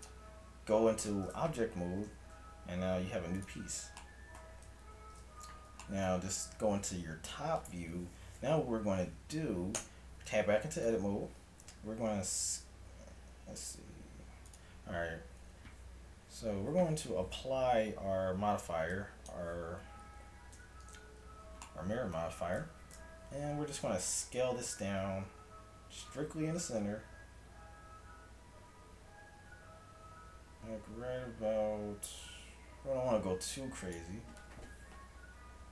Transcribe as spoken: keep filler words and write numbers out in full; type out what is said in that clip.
go into object mode, and now you have a new piece. Now just go into your top view. Now what we're going to do, tab back into edit mode. We're going to, let's see, all right. So we're going to apply our modifier, our, our mirror modifier, and we're just going to scale this down strictly in the center, like right about, I don't want to go too crazy.